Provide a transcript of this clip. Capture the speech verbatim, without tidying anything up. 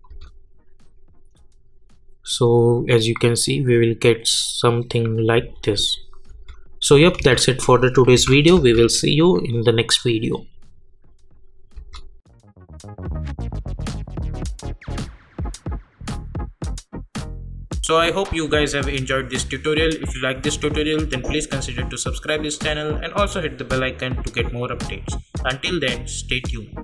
So as you can see, we will get something like this. So yep, that's it for the today's video. We will see you in the next video. So I hope you guys have enjoyed this tutorial. If you like this tutorial, then please consider to subscribe this channel and also hit the bell icon to get more updates. Until then, stay tuned.